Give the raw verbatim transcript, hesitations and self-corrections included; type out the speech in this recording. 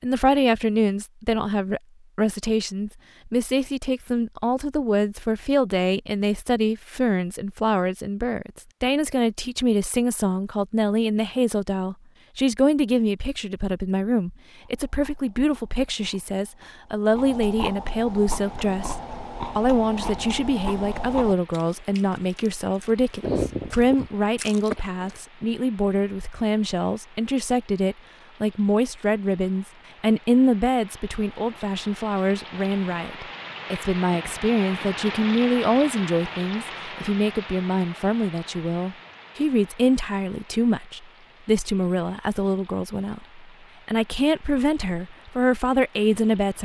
In the Friday afternoons, they don't have re recitations. Miss Stacy takes them all to the woods for a field day, and they study ferns and flowers and birds. Diana's going to teach me to sing a song called Nellie and the Hazel Doll. She's going to give me a picture to put up in my room. It's a perfectly beautiful picture, she says. A lovely lady in a pale blue silk dress. All I want is that you should behave like other little girls and not make yourself ridiculous. Prim, right-angled paths, neatly bordered with clamshells, intersected it like moist red ribbons, and in the beds between old-fashioned flowers ran riot. It's been my experience that you can nearly always enjoy things if you make up your mind firmly that you will. He reads entirely too much. This to Marilla as the little girls went out. And I can't prevent her, for her father aids and abets